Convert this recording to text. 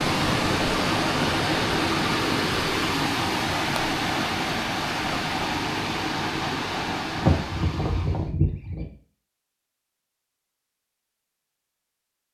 (no speech)